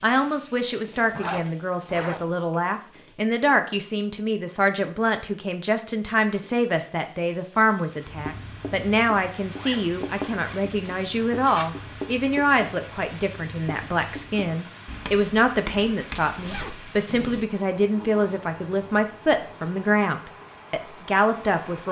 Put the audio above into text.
"I almost wish it was dark again," the girl said with a little laugh. "In the dark you seem to me the Sergeant Blunt who came just in time to save us that day the farm was attacked. But now I can see you I cannot recognize you at all. Even your eyes look quite different in that black skin. It was not the pain that stopped me, but simply because I didn't feel as if I could lift my foot from the ground." Galloped up with